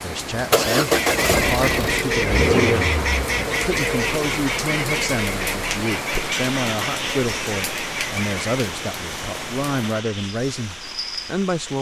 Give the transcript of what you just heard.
There's chat saying, far from stupid idea. Couldn't compose you 10 hexameters if you put them on a hot griddle for it. And there's others that will talk rhyme rather than raisin. And by slow